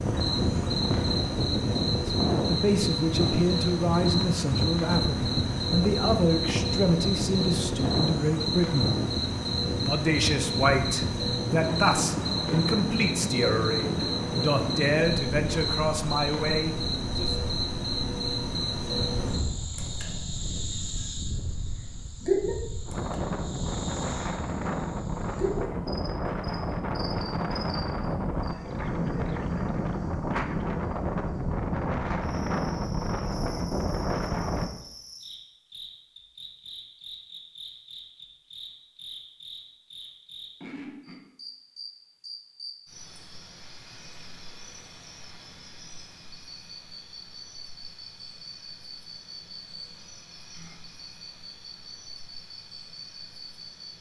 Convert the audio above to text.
the base of which appeared to rise in the centre of Africa, and the other extremity seemed to stoop into Great Britain. Audacious wight, that thus, in complete steer array, doth dare to venture across my way.